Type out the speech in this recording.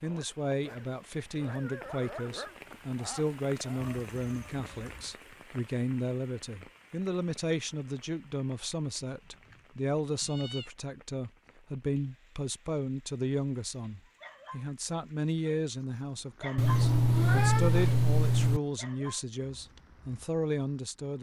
In this way, about 1,500 Quakers and a still greater number of Roman Catholics regained their liberty. In the limitation of the Dukedom of Somerset, the elder son of the Protector had been postponed to the younger son. He had sat many years in the House of Commons, had studied all its rules and usages, and thoroughly understood